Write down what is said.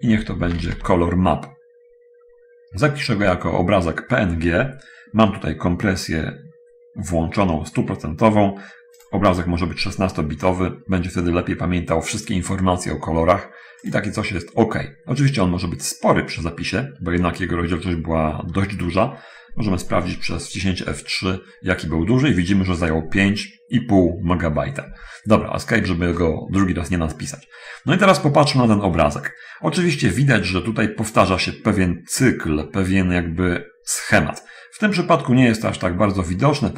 i niech to będzie color map. Zapiszę go jako obrazek PNG. Mam tutaj kompresję włączoną 100%. Obrazek może być 16-bitowy, będzie wtedy lepiej pamiętał wszystkie informacje o kolorach i takie coś jest OK. Oczywiście on może być spory przy zapisie, bo jednak jego rozdzielczość była dość duża. Możemy sprawdzić przez wciśnięcie F3, jaki był duży i widzimy, że zajął 5,5 MB. Dobra, escape, żeby go drugi raz nie nadpisać. No i teraz popatrzmy na ten obrazek. Oczywiście widać, że tutaj powtarza się pewien cykl, pewien jakby schemat. W tym przypadku nie jest to aż tak bardzo widoczne.